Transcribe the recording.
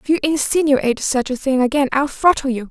If you insinuate such a thing again, I'll throttle you.